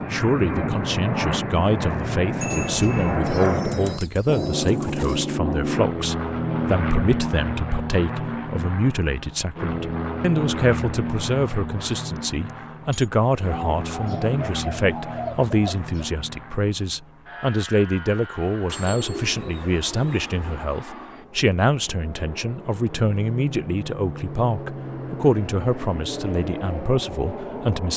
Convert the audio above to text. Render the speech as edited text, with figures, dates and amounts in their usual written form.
Surely the conscientious guides of the faith would sooner withhold altogether the sacred host from their flocks than permit them to partake of a mutilated sacrament. Linda was careful to preserve her consistency and to guard her heart from the dangerous effect of these enthusiastic praises, and as Lady Delacour was now sufficiently re-established in her health, she announced her intention of returning immediately to Oakley Park, according to her promise to Lady Anne Percival and to Mr.